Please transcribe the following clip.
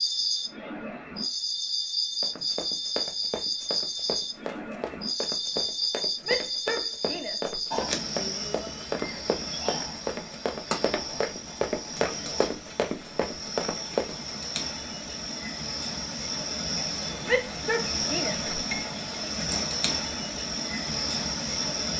Mr. Penis. Mr. Penis.